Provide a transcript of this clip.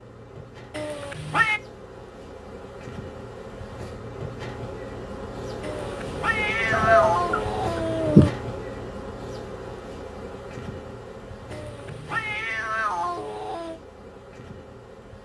(no speech)